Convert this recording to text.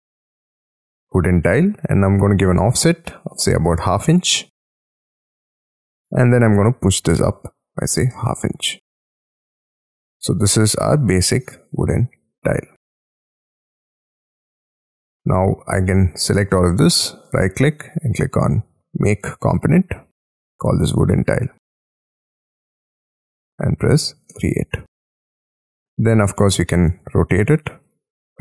wooden tile, and I'm going to give an offset of say about 1/2 inch. And then I'm going to push this up by say 1/2 inch. So this is our basic wooden tile. Now I can select all of this, right click and click on make component, call this wooden tile and press create. Then of course you can rotate it